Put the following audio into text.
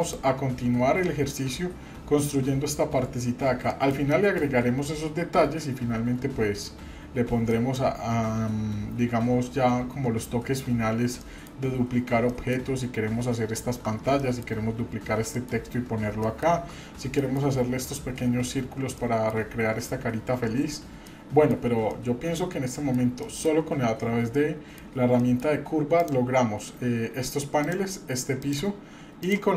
Vamos a continuar el ejercicio construyendo esta partecita de acá. Al final le agregaremos esos detalles y finalmente pues le pondremos digamos ya como los toques finales de duplicar objetos. Si queremos hacer estas pantallas, si queremos duplicar este texto y ponerlo acá, si queremos hacerle estos pequeños círculos para recrear esta carita feliz. Bueno, pero yo pienso que en este momento solo a través de la herramienta de curva logramos estos paneles, este piso, y con